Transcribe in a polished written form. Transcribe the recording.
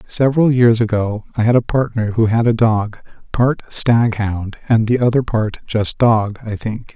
Several years ago, I had a partner who had a dog, part staghound and the other part just dog, I think.